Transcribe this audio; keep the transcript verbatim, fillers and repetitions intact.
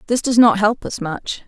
This does not help us much.